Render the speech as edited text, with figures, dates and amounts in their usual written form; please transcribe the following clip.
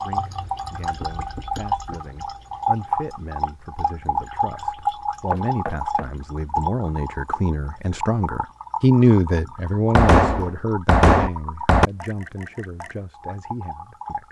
drink, gambling, fast living, unfit men for positions of trust, while many pastimes leave the moral nature cleaner and stronger. He knew that everyone else who had heard that thing had jumped and shivered just as he had.